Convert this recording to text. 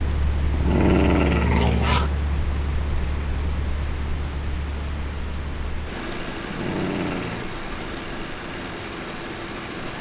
(no speech)